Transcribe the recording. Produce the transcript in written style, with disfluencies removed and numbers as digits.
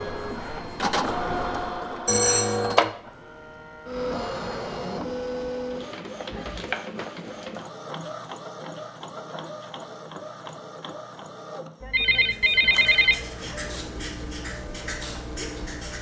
(no speech)